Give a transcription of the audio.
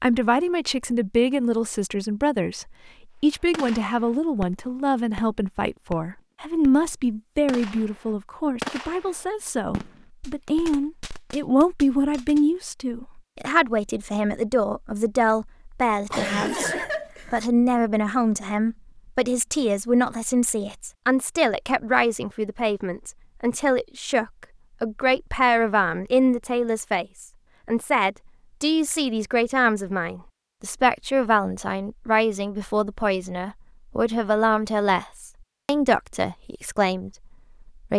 I'm dividing my chicks into big and little sisters and brothers, each big one to have a little one to love and help and fight for. Heaven must be very beautiful, of course. The Bible says so. But Anne, it won't be what I've been used to. It had waited for him at the door of the dull, bare little house, but had never been a home to him. But his tears would not let him see it. And still it kept rising through the pavement, until it shook a great pair of arms in the tailor's face, and said, "Do you see these great arms of mine?" The spectre of Valentine, rising before the poisoner, would have alarmed her less. "Doctor," he exclaimed,